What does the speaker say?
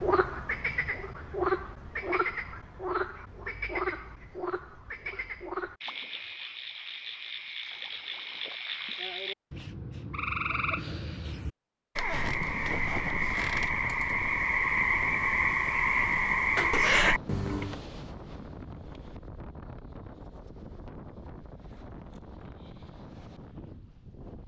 (no speech)